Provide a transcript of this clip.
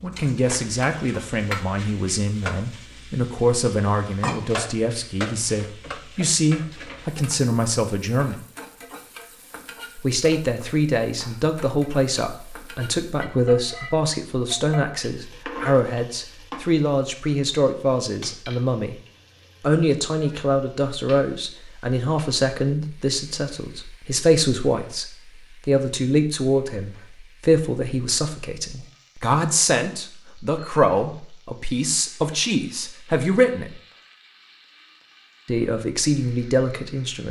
One can guess exactly the frame of mind he was in when, in the course of an argument with Dostoevsky, he said, "You see, I consider myself a German." We stayed there 3 days and dug the whole place up, and took back with us a basket full of stone axes, arrowheads, 3 large prehistoric vases, and the mummy. Only a tiny cloud of dust arose, and in half a second this had settled. His face was white. The other 2 leaped toward him, fearful that he was suffocating. "God sent the crow a piece of cheese. Have you written it?" The of exceedingly delicate instrument.